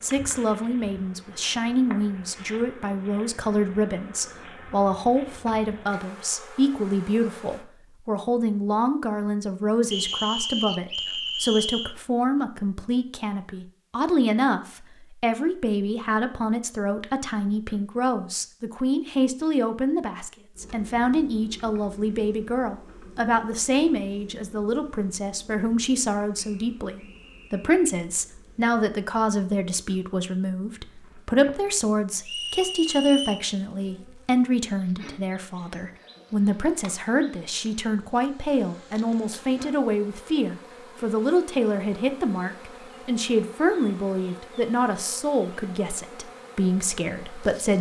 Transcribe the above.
6 lovely maidens with shining wings drew it by rose-colored ribbons, while a whole flight of others, equally beautiful, were holding long garlands of roses crossed above it, so as to form a complete canopy. Oddly enough, every baby had upon its throat a tiny pink rose. The queen hastily opened the baskets and found in each a lovely baby girl, about the same age as the little princess for whom she sorrowed so deeply. The princes, now that the cause of their dispute was removed, put up their swords, kissed each other affectionately, and returned to their father. When the princess heard this, she turned quite pale and almost fainted away with fear, for the little tailor had hit the mark, and she had firmly believed that not a soul could guess it, being scared, but said